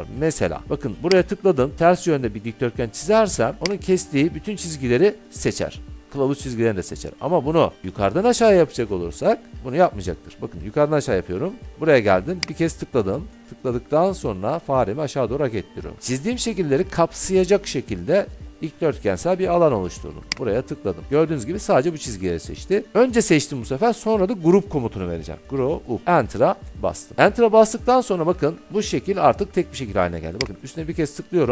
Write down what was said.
Mesela bakın buraya tıkladım. Ters yönde bir dikdörtgen çizersem onun kestiği bütün çizgileri seçer. Kılavuz çizgilerini de seçer. Ama bunu yukarıdan aşağı yapacak olursak bunu yapmayacaktır. Bakın yukarıdan aşağı yapıyorum. Buraya geldim. Bir kez tıkladım. Tıkladıktan sonra faremi aşağı doğru hareket ettiriyorum. Çizdiğim şekilleri kapsayacak şekilde dikdörtgensel bir alan oluşturdum. Buraya tıkladım. Gördüğünüz gibi sadece bu çizgileri seçti. Önce seçtim bu sefer. Sonra da grup komutunu vereceğim. Group. Enter'a bastım. Enter'a bastıktan sonra bakın bu şekil artık tek bir şekil haline geldi. Bakın üstüne bir kez tıklıyorum.